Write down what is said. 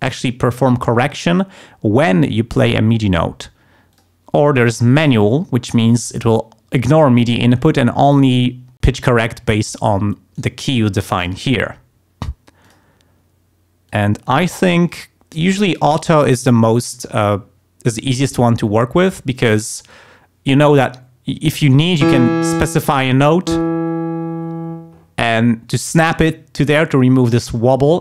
actually perform correction when you play a MIDI note. Or there's manual, which means it will ignore MIDI input and only pitch correct based on the key you define here. And I think usually auto is the easiest one to work with, because you know that if you need, you can specify a note and to snap it to there to remove this wobble.